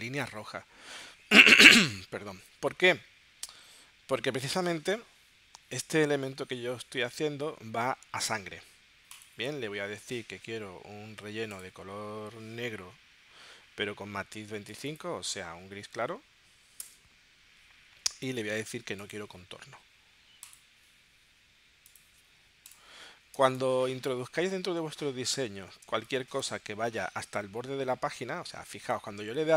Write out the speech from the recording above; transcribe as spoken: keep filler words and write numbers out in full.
línea roja. Perdón. ¿Por qué? Porque precisamente este elemento que yo estoy haciendo va a sangre. Bien, le voy a decir que quiero un relleno de color negro, pero con matiz veinticinco, o sea, un gris claro. Y le voy a decir que no quiero contorno. Cuando introduzcáis dentro de vuestro diseño cualquier cosa que vaya hasta el borde de la página, o sea, fijaos, cuando yo le dé